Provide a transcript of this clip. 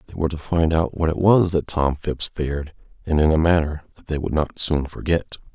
They were to find out what it was that Tom Phipps feared, and in a manner that they would not soon forget.